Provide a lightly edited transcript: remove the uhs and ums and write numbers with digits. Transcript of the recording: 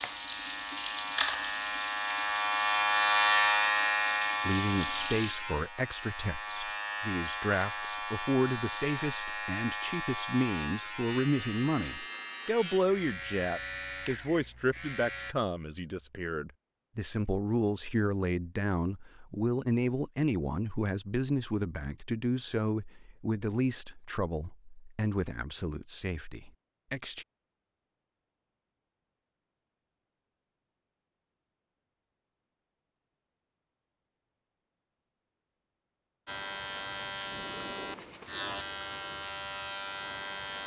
leaving space for extra text. These drafts afford the safest and cheapest means for remitting money. Go blow your jets. His voice drifted back to Tom as he disappeared. The simple rules here laid down will enable anyone who has business with a bank to do so with the least trouble and with absolute safety.